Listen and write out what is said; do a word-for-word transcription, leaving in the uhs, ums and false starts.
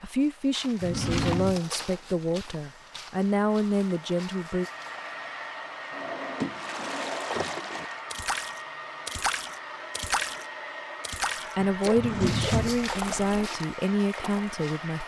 A few fishing vessels alone speck the water, and now and then the gentle breeze. And avoided with shuddering anxiety any encounter with my